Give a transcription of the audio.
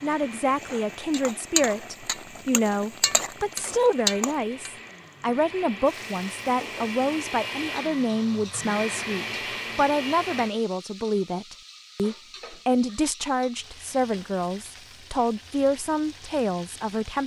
Not exactly a kindred spirit, you know, but still very nice. I read in a book once that a rose by any other name would smell as sweet, but I've never been able to believe it. And discharged servant girls told fearsome tales of her